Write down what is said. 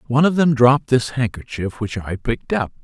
One of them dropped this handkerchief which I picked up.